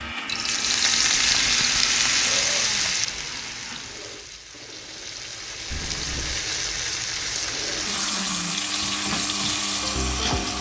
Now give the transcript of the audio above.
(no speech)